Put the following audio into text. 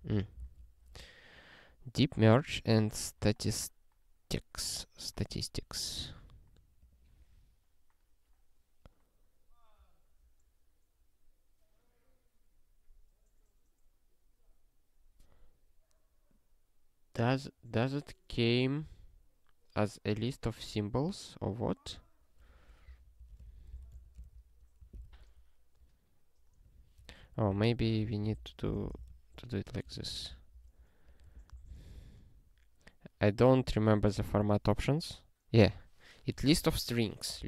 Deep merge and statistics. Does it came as a list of symbols or what? Oh, maybe we need to do it like this. I don't remember the format options. Yeah, it list of strings.